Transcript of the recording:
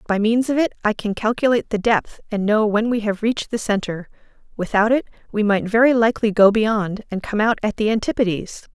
By means of it, I can calculate the depth and know when we have reached the center. Without it, we might very likely go beyond and come out at the antipodes.